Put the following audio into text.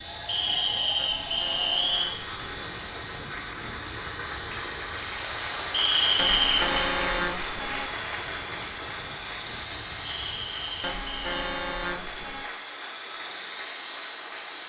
(no speech)